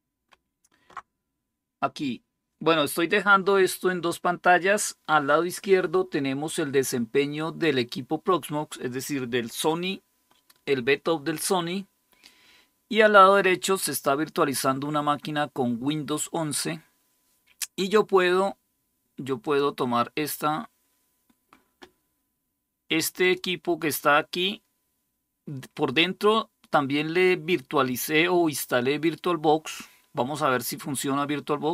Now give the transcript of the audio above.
Aquí, bueno, estoy dejando esto en dos pantallas. Al lado izquierdo tenemos el desempeño del equipo Proxmox, es decir, del Sony, el BTOP del Sony. Y al lado derecho se está virtualizando una máquina con Windows 11. Y yo puedo tomar este equipo que está aquí. Por dentro también le virtualicé o instalé VirtualBox. Vamos a ver si funciona VirtualBox.